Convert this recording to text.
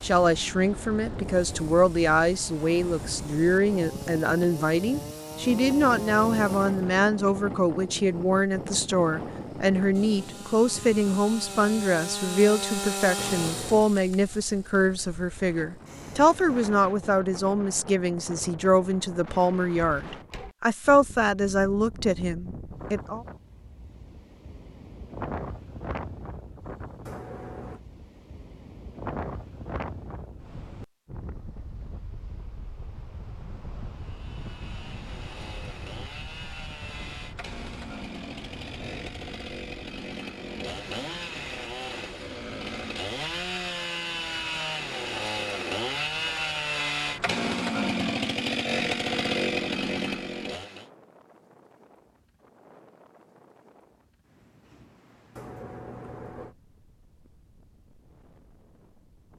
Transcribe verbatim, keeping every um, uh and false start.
Shall I shrink from it because to worldly eyes the way looks dreary and, and uninviting? She did not now have on the man's overcoat which he had worn at the store, and her neat, close-fitting homespun dress revealed to perfection the full, magnificent curves of her figure. Telford was not without his own misgivings as he drove into the Palmer yard. I felt that as I looked at him. It all...